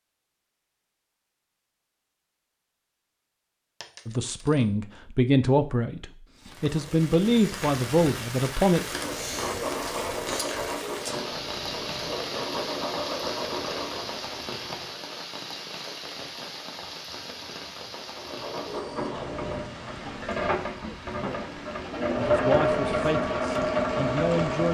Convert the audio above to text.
of the spring begin to operate. It has been believed by the vulva that upon it